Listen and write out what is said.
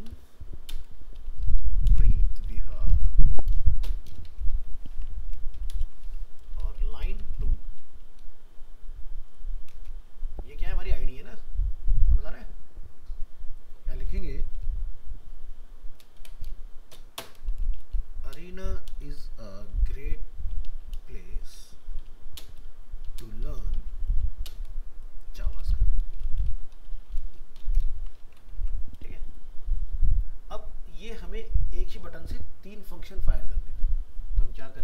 Preet Vihar. और line 2 ये क्या है, हमारी आईडी है ना, समझ आ रहा है? क्या लिखेंगे? Arena is a great place to learn JavaScript. ठीक है, अब ये हमें एक ही बटन से 3 फंक्शन फायर करने हैं, तो हम क्या करें?